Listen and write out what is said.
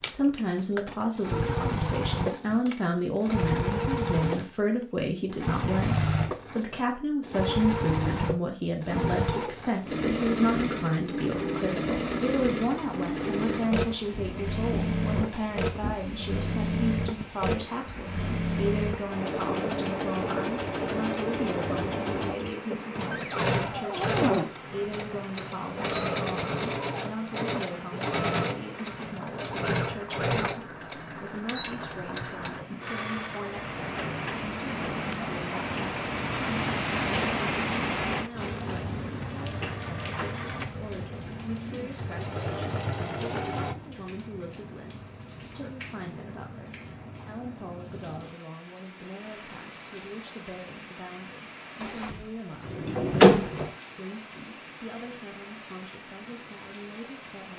Sometimes in the pauses of the conversation, Alan found the older man looking at him in a furtive way he did not like, but the captain was such an improvement from what he had been led to expect that he was not inclined to be overcritical. Rita was born out west and lived there until she was 8 years old, when her parents died and she was sent east to her father's half-sister. Rita is going to college and so am I, but not Olivia was on the same committee as Mrs. Norris for the church as well. Rita is going to college and so am I, but not Olivia was on the same committee as Mrs. Norris for the church as well. With the northeast winds rising, sitting before next Sunday, the woman who lived with Lynn. Certain fine bit about her. Alan followed the dog along one of the narrow paths which reached the bearings of boundary, until nearly a mile from the Lynn's feet. The other sat on his haunches by her side and laid his head on